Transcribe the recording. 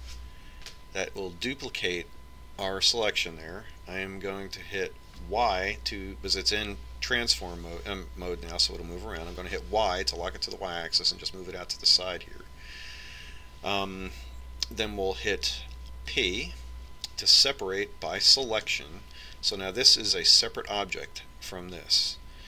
that will duplicate our selection there. I am going to hit Y because it's in transform mode now, so it'll move around. I'm going to hit Y to lock it to the Y axis and just move it out to the side here. Then we'll hit P to separate by selection. So now this is a separate object from this.